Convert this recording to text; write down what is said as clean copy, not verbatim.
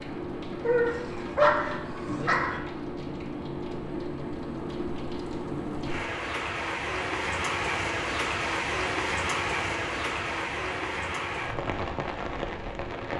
(no speech)